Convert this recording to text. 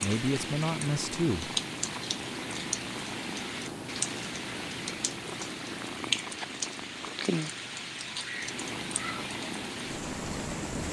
maybe it's monotonous too.